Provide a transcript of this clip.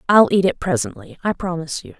I'll eat it presently, I promise you.